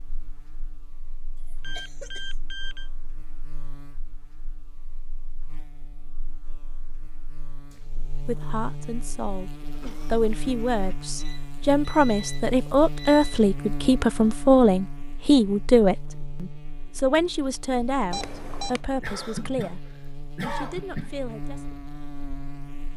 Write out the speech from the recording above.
With heart and soul, though in few words, Jem promised that if aught earthly could keep her from falling, he would do it. So when she was turned out, her purpose was clear, and she did not feel her destiny.